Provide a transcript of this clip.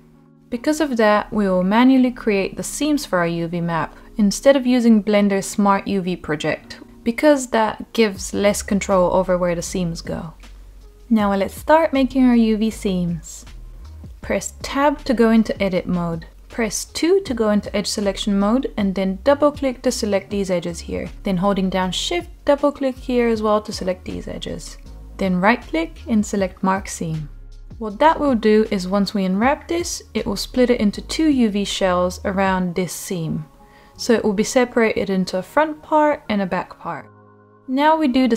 Because of that, we will manually create the seams for our UV map instead of using Blender's Smart UV project, because that gives less control over where the seams go. Now let's start making our UV seams. Press Tab to go into edit mode. Press 2 to go into edge selection mode, and then double click to select these edges here. Then holding down Shift, double click here as well to select these edges. Then right click and select Mark Seam. What that will do is once we unwrap this, it will split it into 2 UV shells around this seam. So it will be separated into a front part and a back part. Now we do the